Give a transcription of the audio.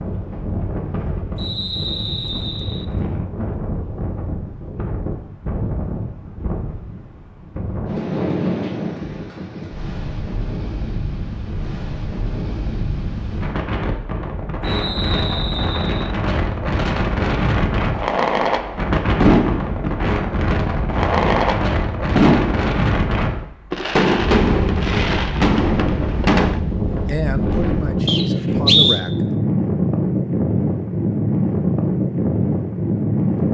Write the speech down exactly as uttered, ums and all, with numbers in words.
On the rack.